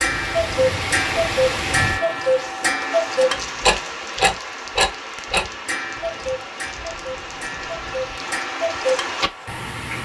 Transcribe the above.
(no speech)